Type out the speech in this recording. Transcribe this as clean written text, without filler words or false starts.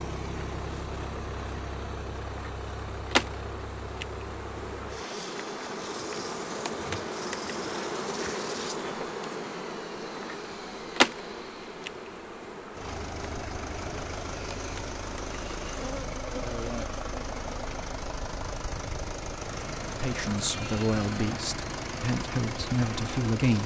Patience of the royal beast, and hoped never to feel again.